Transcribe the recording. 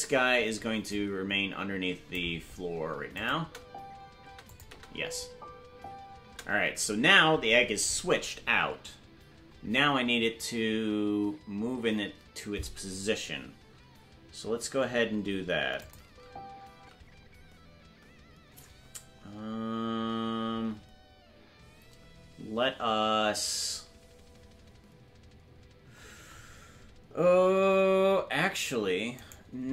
This guy is going to remain underneath the floor right now. Yes. Alright, so now the egg is switched out. Now I need it to move to its position. So let's go ahead and do that. Let us... Oh, actually...